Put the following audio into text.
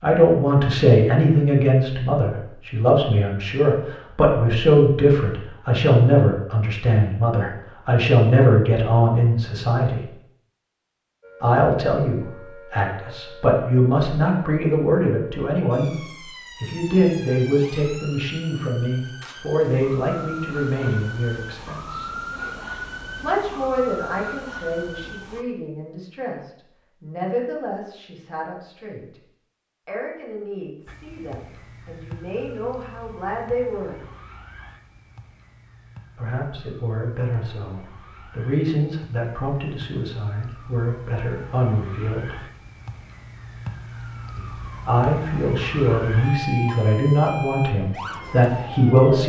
I don't want to say anything against mother. She loves me, I'm sure, but we're so different I shall never understand mother. I shall never get on in society.' 'I'll tell you, Agnes, but you must not breathe a word of it to any one. If you did they would take the machine from me, for they'd like me to remain at mere expense.' 'Much more than I can say was she grieving and distressed. Nevertheless she sat up straight. Eric and Enid see them, and you may know how glad they were.' 'Perhaps it were better so. The reasons that prompted suicide were better unrevealed.' 'I feel sure when he sees that I do not want him that he will see